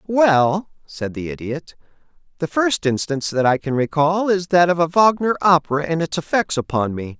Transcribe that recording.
Well, said the idiot, the first instance that I can recall is that of a Wagner opera and its effects upon me.